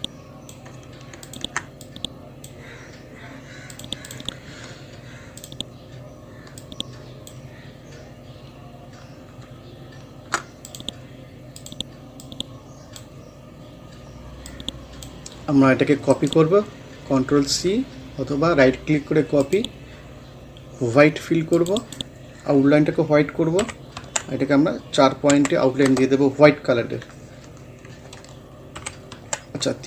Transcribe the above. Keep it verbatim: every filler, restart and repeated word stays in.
আমরা এটাকে কপি করব, কন্ট্রোল সি অথবা রাইট ক্লিক করে কপি, হোয়াইট ফিল করব, আউটলাইনটাকে হোয়াইট করব, এটাকে আমরা চার পয়েন্টে আউটলাইন দিয়ে দেবো হোয়াইট কালারের। আচ্ছা